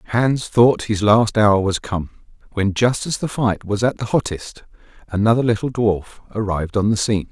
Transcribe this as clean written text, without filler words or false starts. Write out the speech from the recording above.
Hans thought his last hour was come, when just as the fight was at the hottest, another little dwarf arrived on the scene.